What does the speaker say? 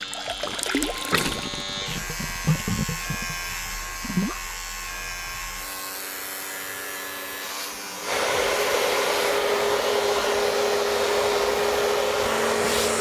(no speech)